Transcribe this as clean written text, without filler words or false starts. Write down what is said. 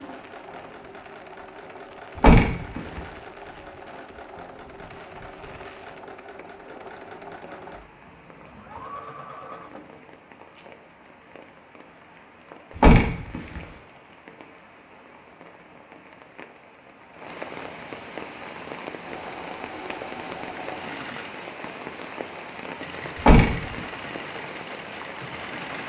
(no speech)